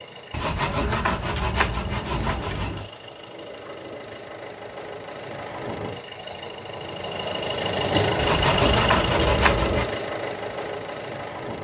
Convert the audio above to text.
(no speech)